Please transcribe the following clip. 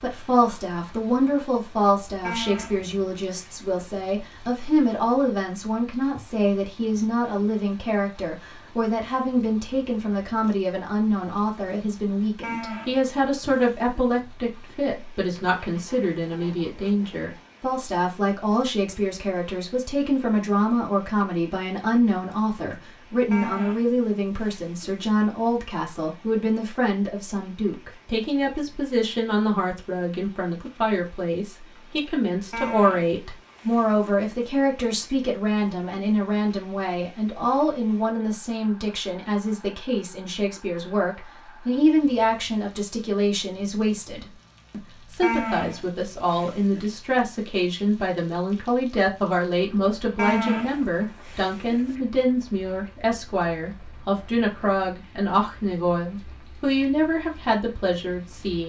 But Falstaff, the wonderful Falstaff, Shakespeare's eulogists will say, of him at all events one cannot say that he is not a living character, or that having been taken from the comedy of an unknown author, it has been weakened. He has had a sort of epileptic fit, but is not considered in immediate danger. Falstaff, like all Shakespeare's characters, was taken from a drama or comedy by an unknown author, written on a really living person, Sir John Oldcastle, who had been the friend of some duke. Taking up his position on the hearthrug in front of the fireplace, he commenced to orate. Moreover, if the characters speak at random and in a random way, and all in one and the same diction, as is the case in Shakespeare's work, then even the action of gesticulation is wasted. Sympathize with us all in the distress occasioned by the melancholy death of our late most obliging member, Duncan Dinsmuir, Esquire, of Dunacrog and Auchnagoil, who you never have had the pleasure of seeing.